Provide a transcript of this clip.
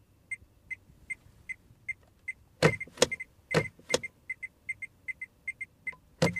(no speech)